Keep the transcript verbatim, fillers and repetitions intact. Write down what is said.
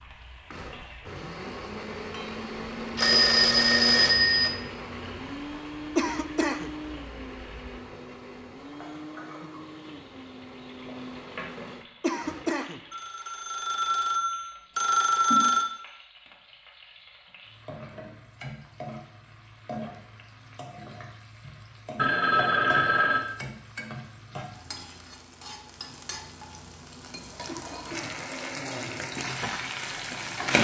(no speech)